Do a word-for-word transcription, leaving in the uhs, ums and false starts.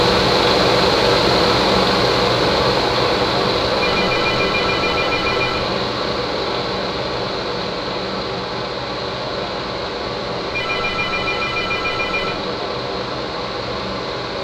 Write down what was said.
(no speech)